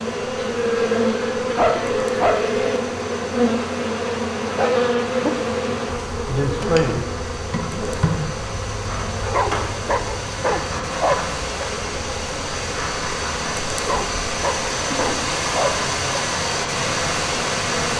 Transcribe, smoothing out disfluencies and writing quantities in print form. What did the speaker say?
(no speech)